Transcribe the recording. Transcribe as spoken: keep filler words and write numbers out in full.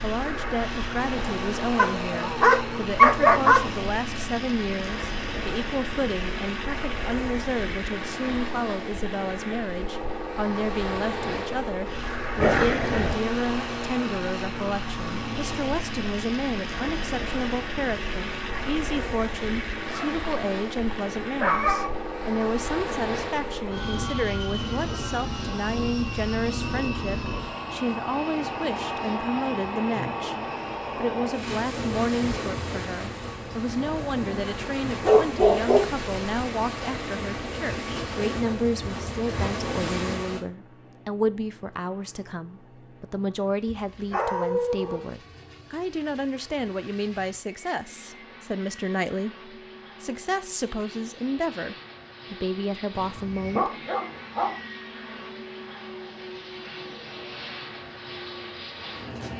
A large debt of gratitude was owing here, for the intercourse of the last seven years, the equal footing and perfect unreserve which had soon followed Isabella's marriage, on their being left to each other, was yet a dearer, tenderer recollection. Mr. Weston was a man of unexceptionable character, easy fortune, suitable age, and pleasant manners; and there was some satisfaction in considering with what self denying, generous friendship she had always wished and promoted the match. But it was a black morning's work for her. It was no wonder that a train of twenty young couple now walked after her to church. Great numbers were still bent over their labour, and would be for hours to come, but the majority had leave to wend stable-ward. "I do not understand what you mean by success," said Mister Knightley. "Success supposes endeavour." The baby at her bosom moaned.